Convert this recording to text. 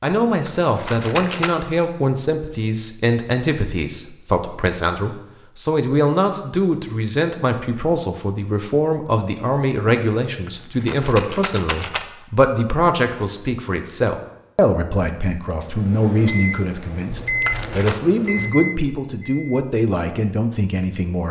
"I know myself that one cannot help one's sympathies and antipathies," thought Prince Andrew, "so it will not do to resent my proposal for the reform of the army regulations to the Emperor personally, but the project will speak for itself." "Well," replied Pencroft, whom no reasoning could have convinced, "let us leave these good people to do what they like, and don't think anything more